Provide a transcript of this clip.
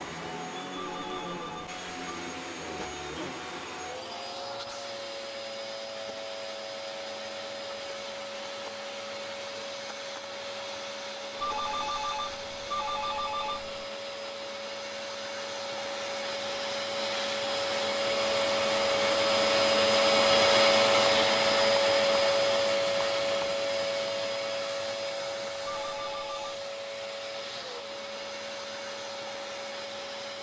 (no speech)